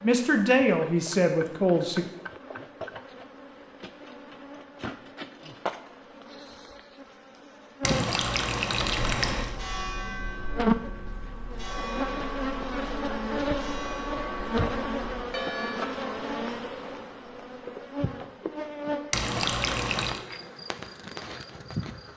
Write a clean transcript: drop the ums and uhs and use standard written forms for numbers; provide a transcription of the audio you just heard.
"Mr. Dale," he said with cold security.